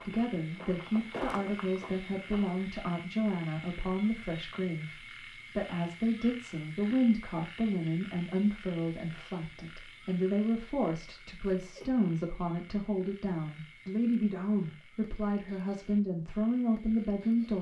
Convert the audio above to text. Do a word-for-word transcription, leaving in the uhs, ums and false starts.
Together, they heaped the articles that had belonged to Aunt Joanna upon the fresh grave. But as they did so, the wind caught the linen and unfurled and flapped it, and they were forced to place stones upon it to hold it down. "Lady, be down," replied her husband, and throwing open the bedroom door,